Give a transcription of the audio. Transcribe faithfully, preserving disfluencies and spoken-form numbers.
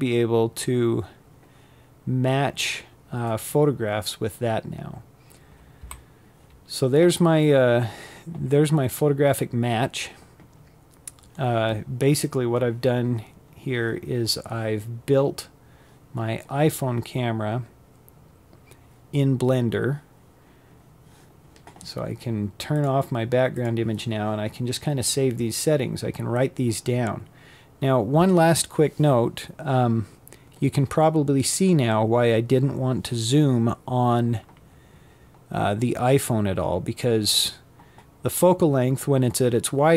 be able to match uh, photographs with that now. So there's my uh, there's my photographic match. Uh, basically what I've done here is I've built my iPhone camera in Blender. So I can turn off my background image now, and I can just kind of save these settings. I can write these down. Now, one last quick note. Um, you can probably see now why I didn't want to zoom on uh, the iPhone at all, because the focal length, when it's at its widest,